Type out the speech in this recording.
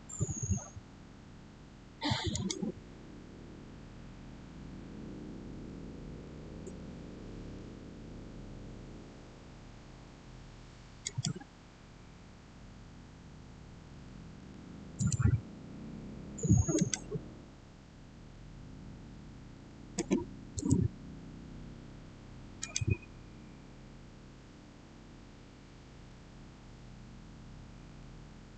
(no speech)